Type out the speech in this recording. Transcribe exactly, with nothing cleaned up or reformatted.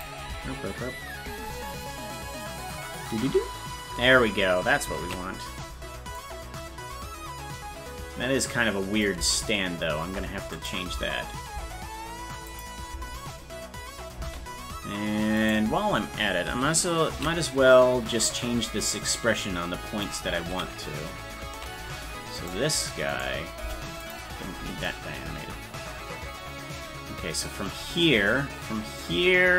Up, up, up. Doo-doo-doo. There we go. That's what we want. That is kind of a weird stand, though. I'm going to have to change that. And while I'm at it, I might as well, might as well just change this expression on the points that I want to. So this guy... Don't need that guy animated. Okay, so from here... From here...